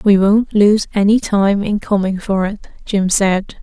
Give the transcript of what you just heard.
We won't lose any time in coming for it, Jim said.